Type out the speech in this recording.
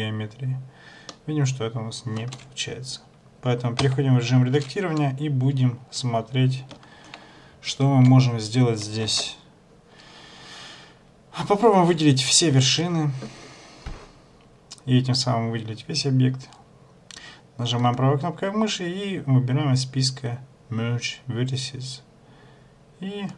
геометрии. Видим, что это у нас не получается. Поэтому переходим в режим редактирования и будем смотреть, что мы можем сделать здесь. Попробуем выделить все вершины и этим самым выделить весь объект. Нажимаем правой кнопкой мыши и выбираем из списка Merge Vertices. И